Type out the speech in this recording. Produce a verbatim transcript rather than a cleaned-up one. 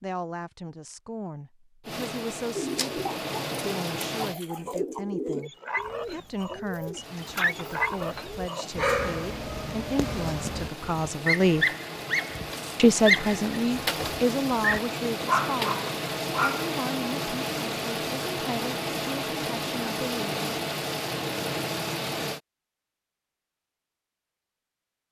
They all laughed him to scorn, because he was so stupid, feeling sure he wouldn't do anything. Captain Kearns, in charge of the fort, pledged his aid and influence to the cause of relief. She said presently, is a law which reads as follows. Everyone in this country is entitled to the protection of the leader.